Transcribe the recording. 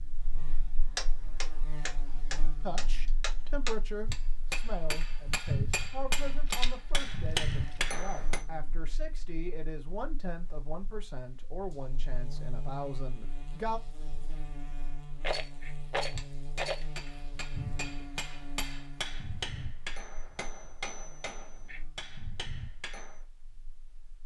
touch, temperature, smell, and taste are present on the first day that it's took out. After 60, it is 1/10 of 1% or 1 chance in 1,000. Go.